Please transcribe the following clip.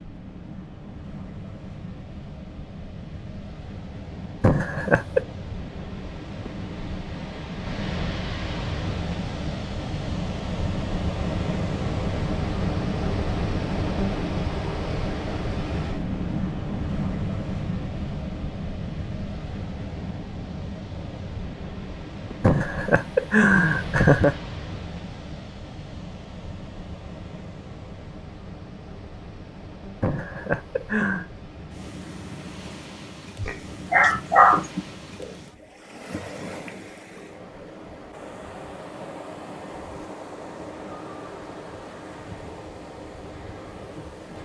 (no speech)